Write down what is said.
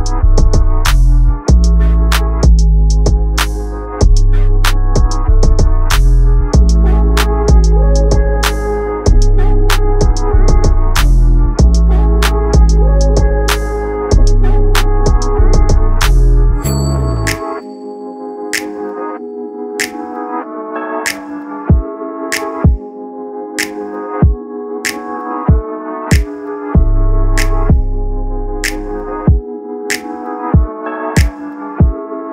(no speech)